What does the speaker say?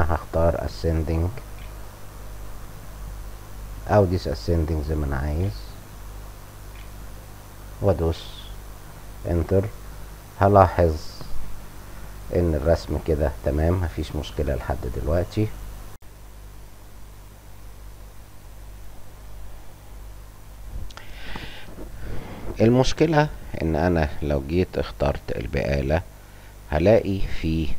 هختار ascending او disascending زي ما انا عايز وادوس انتر. هلاحظ ان الرسم كده تمام، مفيش مشكلة لحد دلوقتي. المشكلة ان انا لو جيت اخترت البقالة هلاقي في